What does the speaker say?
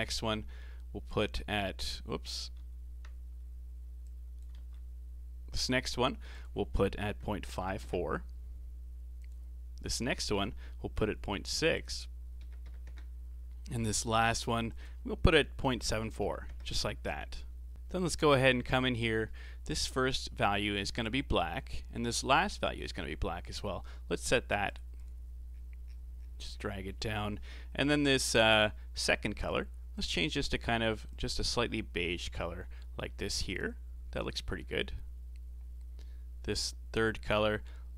Next one we'll put at, this next one we'll put at 0.54. This next one we'll put at 0.6. And this last one we'll put at 0.74, just like that. Then let's go ahead and come in here. This first value is going to be black, and this last value is going to be black as well. Let's set that. Just drag it down. And then this second color, let's change this to kind of just a slightly beige color like this here. That looks pretty good. This third color,